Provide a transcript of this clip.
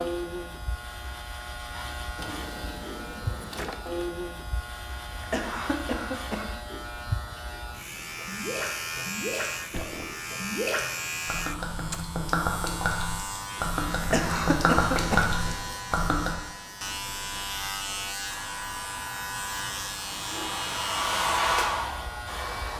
(no speech)